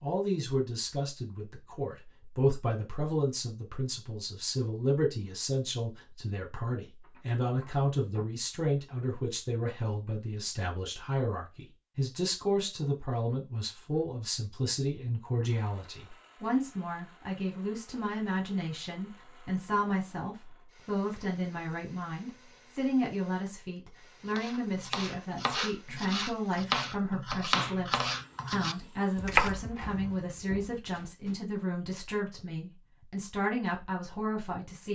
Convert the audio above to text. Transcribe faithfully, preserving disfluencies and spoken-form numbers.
All these were disgusted with the court, both by the prevalence of the principles of civil liberty essential to their party, and on account of the restraint under which they were held by the established hierarchy. His discourse to the parliament was full of simplicity and cordiality. Once more I gave loose to my imagination, and saw myself, clothed and in my right mind, sitting at Yoletta's feet, learning the mystery of that sweet, tranquil life from her precious lips. Sound as of a person coming with a series of jumps into the room disturbed me, and starting up I was horrified to see